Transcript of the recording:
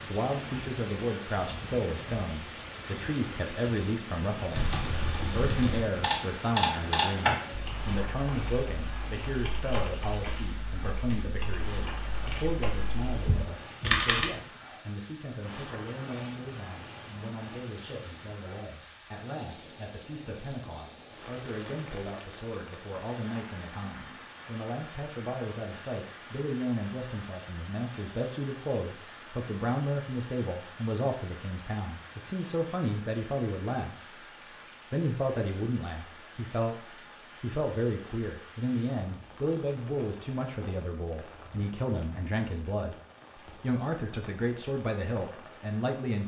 The wild creatures of the wood crouched still as stone. The trees kept every leaf from rustling. Earth and air were silent as a dream. When the charm was broken, the hearers fell at Apollo's feet and proclaimed the victory his. Poor brother smiled at us. He said yes, and the sea captain took a long way down and went on board the ship and sailed away. At last, at the feast of Pentecost, Arthur again pulled out the sword before all the knights in the town. When the last passerby was out of sight, Billy ran and dressed himself in his master's best suit of clothes, took the brown mare from the stable, and was off to the king's town. It seemed so funny that he thought he would laugh. Then he thought that he wouldn't laugh. He felt very queer, but in the end, Billy Beg's bull was too much for the other bull, and he killed him and drank his blood. Young Arthur took the great sword by the hilt, and lightly and